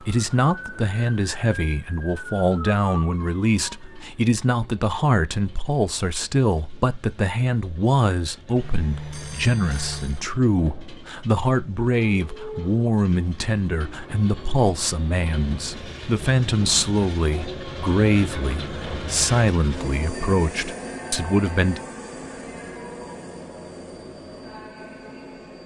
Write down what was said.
It is not that the hand is heavy and will fall down when released. It is not that the heart and pulse are still, but that the hand was open, generous and true. The heart brave, warm and tender, and the pulse a man's. The phantom slowly, gravely, silently approached. It would have been